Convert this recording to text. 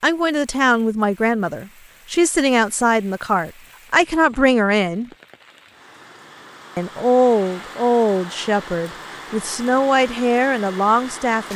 I'm going to the town with my grandmother. She's sitting outside in the cart. I cannot bring her in." An old shepherd with snow-white hair and a long staff